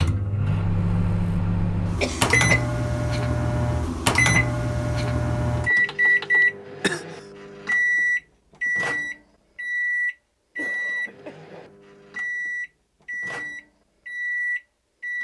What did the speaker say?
(no speech)